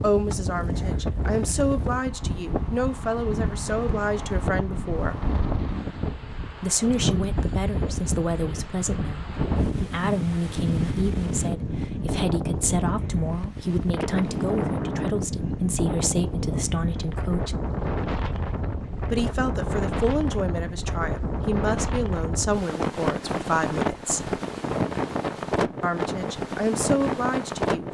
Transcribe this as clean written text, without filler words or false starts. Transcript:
Oh, Mrs. Armitage, I am so obliged to you. No fellow was ever so obliged to a friend before. The sooner she went, the better, since the weather was pleasant now. And Adam, when he came in the evening, said if Hetty could set off tomorrow, he would make time to go with her to Treddleston and see her safe into the Stoniton coach. But he felt that for the full enjoyment of his triumph, he must be alone somewhere with Florence for 5 minutes. Armitage, I am so obliged to you.